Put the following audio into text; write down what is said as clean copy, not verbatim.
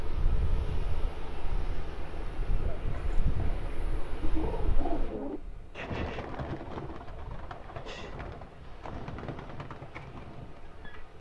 (no speech)